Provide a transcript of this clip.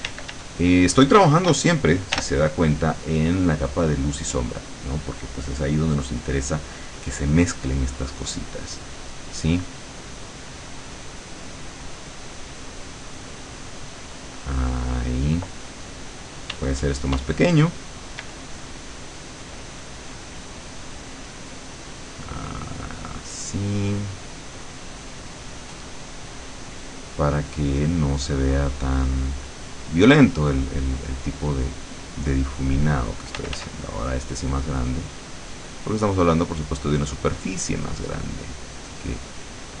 Estoy trabajando siempre, si se da cuenta, en la capa de luz y sombra, ¿no? Porque pues es ahí donde nos interesa que se mezclen estas cositas, ¿sí? Ahí. Voy a hacer esto más pequeño. Así. Para que no se vea tan violento el tipo de difuminado que estoy haciendo. Ahora este sí más grande, porque estamos hablando por supuesto de una superficie más grande, que